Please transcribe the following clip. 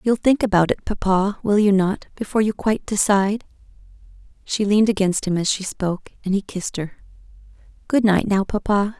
You'll think about it, Papa, will you not, before you quite decide?" She leaned against him as she spoke, and he kissed her. "Good night now, Papa,"